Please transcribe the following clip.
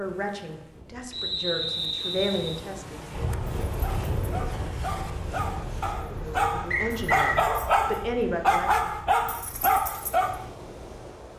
Her retching, desperate jerks and travailing intestines. An engine room, but any recollection.